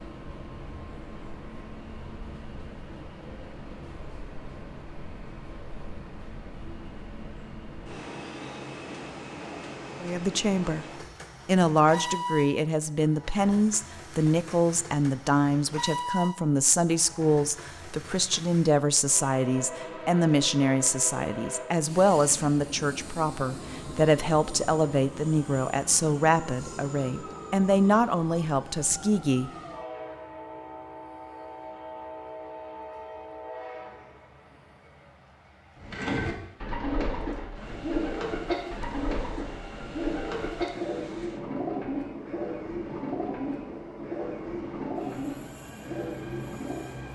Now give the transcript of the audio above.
Of the chamber. In a large degree, it has been the pennies, the nickels, and the dimes which have come from the Sunday schools, the Christian Endeavor societies, and the missionary societies, as well as from the church proper, that have helped to elevate the Negro at so rapid a rate. And they not only helped Tuskegee,